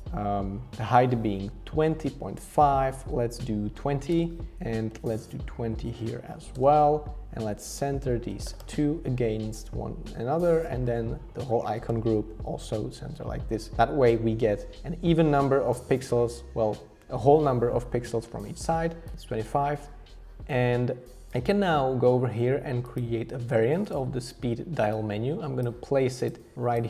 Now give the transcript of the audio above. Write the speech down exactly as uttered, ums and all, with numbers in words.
um, the height being twenty point five. Let's do twenty, and let's do twenty here as well. And let's center these two against one another, and then the whole icon group also center like this. That way we get an even number of pixels, well, a whole number of pixels from each side. It's twenty-five. And I can now go over here and create a variant of the speed dial menu. I'm going to place it right